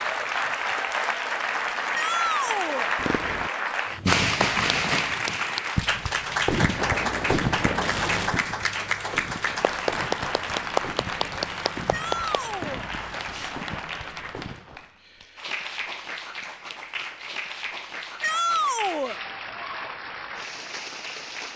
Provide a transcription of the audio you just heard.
No!